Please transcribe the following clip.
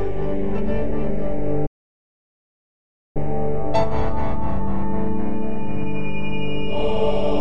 (no speech)